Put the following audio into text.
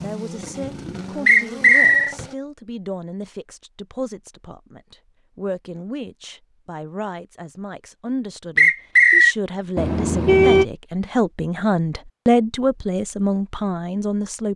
There was a certain quantity of work still to be done in the fixed deposits department, work in which, by rights as Mike's understudy, he should have lent a sympathetic and helping hand, led to a place among pines on the slope